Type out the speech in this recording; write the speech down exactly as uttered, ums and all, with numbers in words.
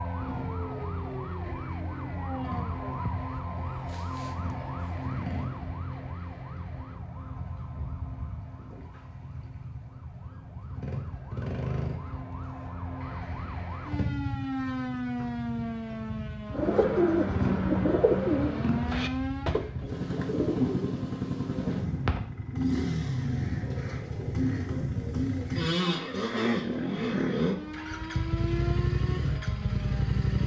(no speech)